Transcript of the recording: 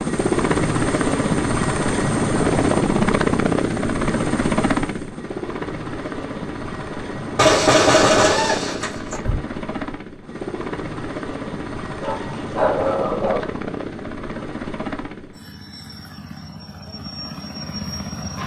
(no speech)